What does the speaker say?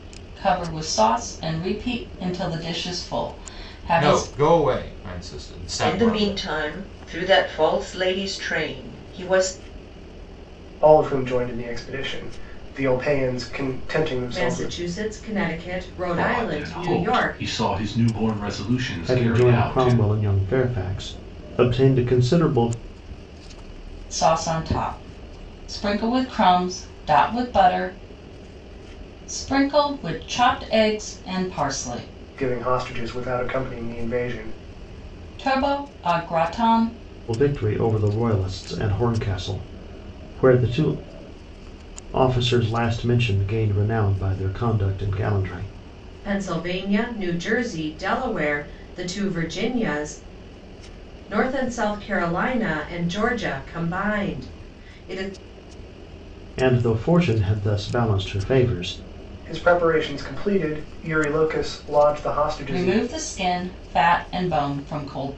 Cover with sauce and repeat until the dish is full. No, go away, I insisted. In the meantime, through that false lady's train, he was... All of whom joined in the expedition, the Olpayans contenting themselves Massachusetts, Connecticut, Rhode Island, New York. He saw his newborn resolutions carried out. Cromwell and young Fairfax obtained a considerable sauce on top. Sprinkle with crumbs, dot with butter, sprinkle with chopped eggs and parsley. Giving hostages without accompanying the invasion. Turbo au gratin. Victory over the Royalists at Horncastle, where the two officers last mentioned gained renown by their conduct and gallantry. Pennsylvania, New Jersey, Delaware, the two Virginias, North and South Carolina, and Georgia combined. And though fortune had thus balanced her favors, his preparations completed, Eurylochus lodged the hostages. Remove the skin, fat, and bone from cold